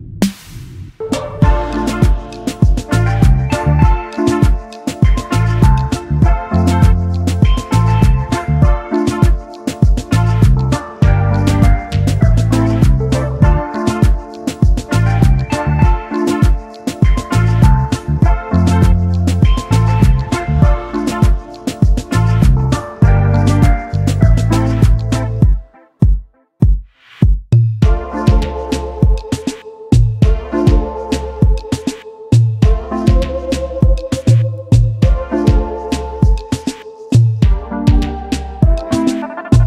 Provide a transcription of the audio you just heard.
(no speech)